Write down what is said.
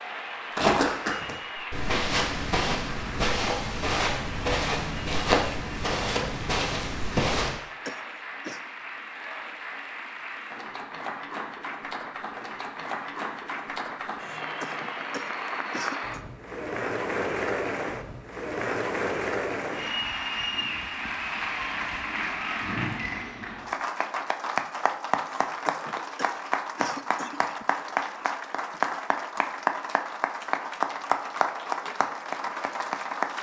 (no speech)